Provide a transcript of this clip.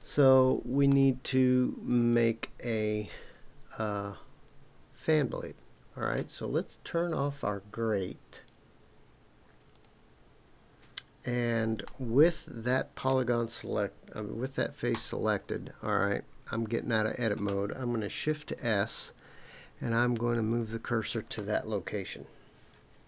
So we need to make a fan blade. Alright, so let's turn off our grate. And with that polygon with that face selected, alright, I'm getting out of edit mode. I'm going to shift to S and I'm going to move the cursor to that location.